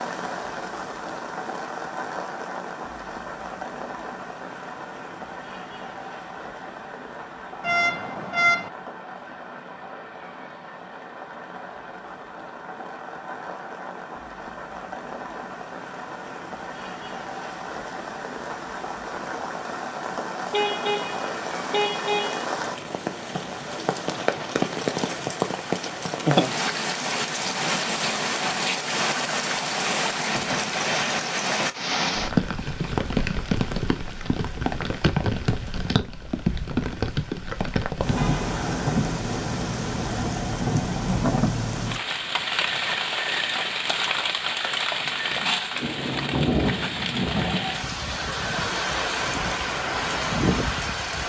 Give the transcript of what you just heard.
(no speech)